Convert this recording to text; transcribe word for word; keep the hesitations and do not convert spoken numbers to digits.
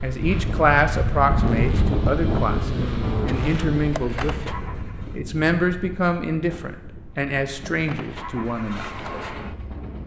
as each class approximates to other classes and intermingles with them, its members become indifferent and as strangers to one another.